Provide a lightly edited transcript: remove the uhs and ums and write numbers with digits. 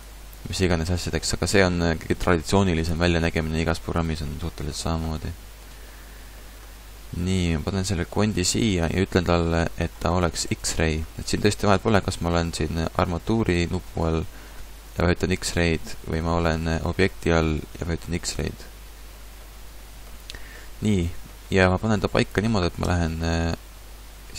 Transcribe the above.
mis iganes asjadeks, aga see on kõige traditsioonilisem väljanägemine, igas programmis on suhteliselt samamoodi. Nii, ma panen selle kondi siia ja ütlen talle, et ta oleks X-ray. Et siin tõesti vahet pole, kas ma olen siin armatuuri nupu all ja vajutan X-ray'd või ma olen objekti all ja vajutan X-ray'd. Nii, ja ma panen ta paika niimoodi, et ma lähen